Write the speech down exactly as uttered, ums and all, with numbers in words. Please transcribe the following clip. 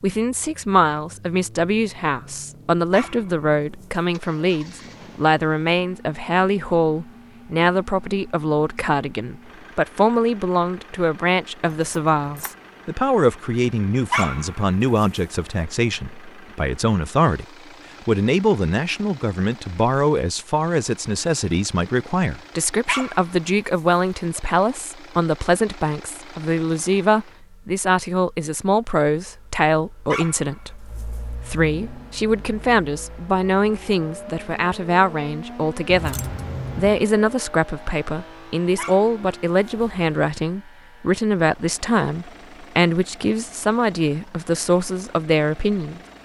Within six miles of Miss W's house, on the left of the road coming from Leeds, lie the remains of Howley Hall, now the property of Lord Cardigan, but formerly belonged to a branch of the Savars. The power of creating new funds upon new objects of taxation, by its own authority, would enable the national government to borrow as far as its necessities might require. Description of the Duke of Wellington's palace on the pleasant banks of the Lusiva. This article is a small prose, tale, or incident. three. She would confound us by knowing things that were out of our range altogether. There is another scrap of paper in this all but illegible handwriting, written about this time, and which gives some idea of the sources of their opinion.